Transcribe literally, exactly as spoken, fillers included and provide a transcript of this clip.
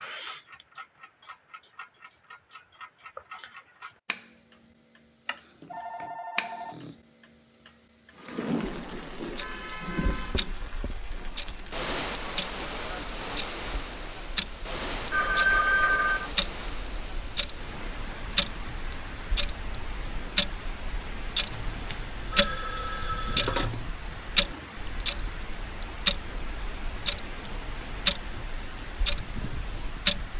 (no speech)